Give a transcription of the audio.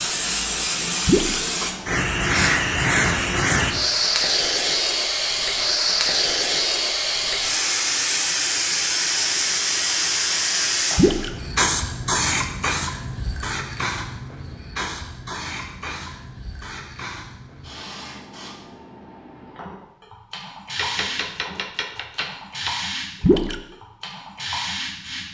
(no speech)